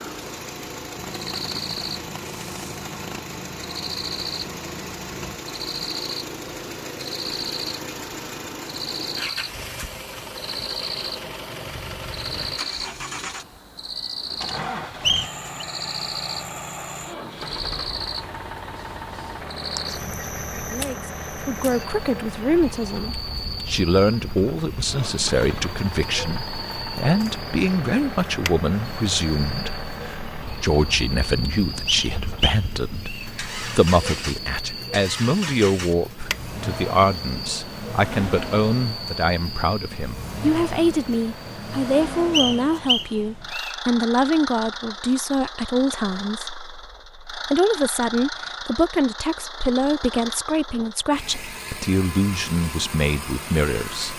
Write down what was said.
Would grow crooked with rheumatism. She learned all that was necessary to conviction, and, being very much a woman, resumed. Georgie never knew that she had abandoned the motherly attic. As Moldio walked to the Ardens, I can but own that I am proud of him. You have aided me. I therefore will now help you, and the loving God will do so at all times. And all of a sudden, the book under Tack's pillow began scraping and scratching. The illusion was made with mirrors.